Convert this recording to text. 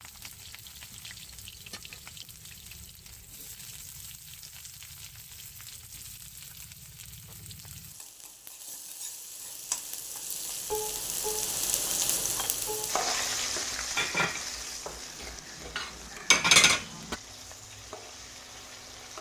(no speech)